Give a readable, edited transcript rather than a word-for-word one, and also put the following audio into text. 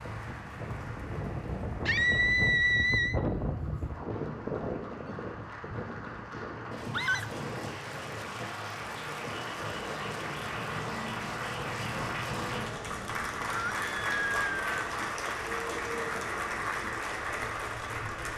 (no speech)